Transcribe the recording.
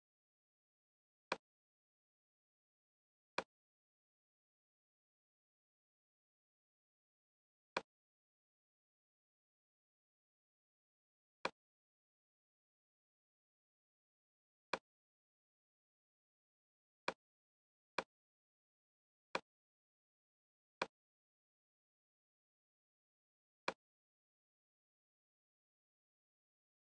(no speech)